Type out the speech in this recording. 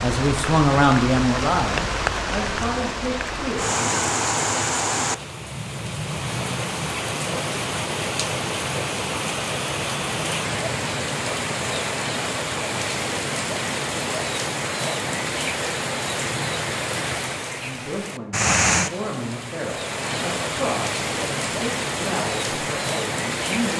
as we swung around the Emerald Isle, I spotted Cape Fear. And bristling forming a terrace across the thick valley